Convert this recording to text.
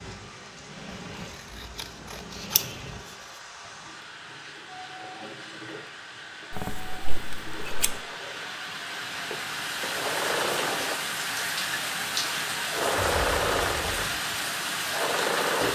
(no speech)